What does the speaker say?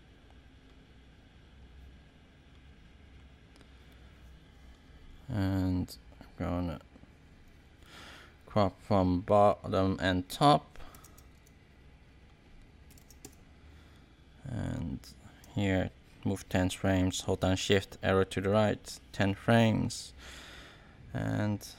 And I'm gonna crop from bottom and top. And here, move 10 frames, hold down shift, arrow to the right, 10 frames. And